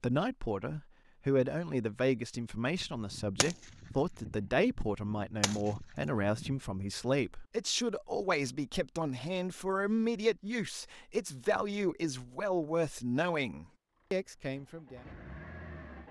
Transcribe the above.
The night porter, who had only the vaguest information on the subject, thought that the day porter might know more and aroused him from his sleep. It should always be kept on hand for immediate use. Its value is well worth knowing. X came from down...